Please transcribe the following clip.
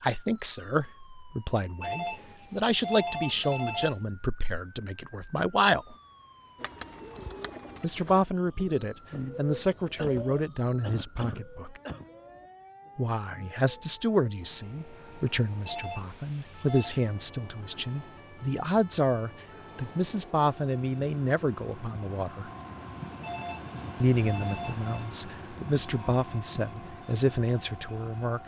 "I think, sir," replied Wei, "that I should like to be shown the gentleman prepared to make it worth my while." Mr. Boffin repeated it, and the secretary wrote it down in his pocketbook. "Why, as to steward, you see," returned Mr. Boffin, with his hand still to his chin, "the odds are that Mrs. Boffin and me may never go upon the water." Meaning in the mountains, that Mr. Boffin said, as if in answer to a remark,